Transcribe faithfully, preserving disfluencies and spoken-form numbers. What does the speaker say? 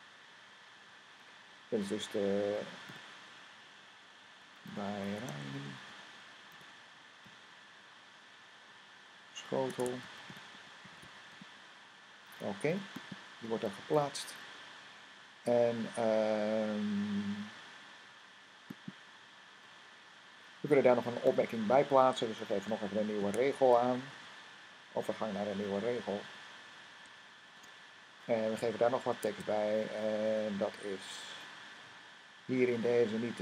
Verzuchte Bahrein. Schotel. Oké, okay. Die wordt dan geplaatst. En um, we kunnen daar nog een opmerking bij plaatsen. Dus we geven nog even een nieuwe regel aan. Overgang naar een nieuwe regel. En we geven daar nog wat tekst bij. En dat is hier in deze niet